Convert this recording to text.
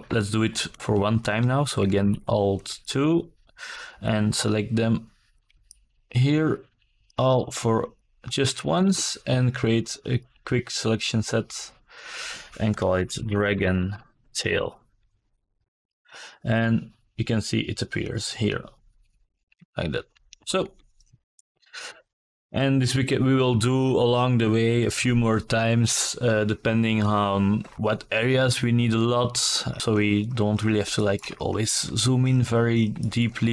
let's do it for one time now. So again, Alt-2 and select them here all for just once and create a quick selection set and call it dragon tail. And you can see it appears here like that. So, and this we will do along the way a few more times, depending on what areas we need a lot. So we don't really have to like always zoom in very deeply.